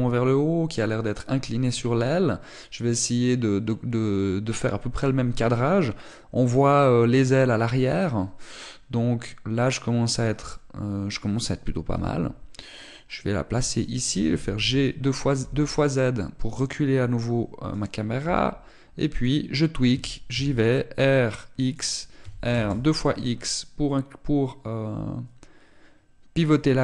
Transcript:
vers le haut qui a l'air d'être incliné sur l'aile. Je vais essayer de faire à peu près le même cadrage. On voit les ailes à l'arrière, donc là je commence à être plutôt pas mal. Je vais la placer ici, faire G 2 fois Z pour reculer à nouveau ma caméra, et puis je tweak, j'y vais, R, X, R 2 fois X pour pivoter la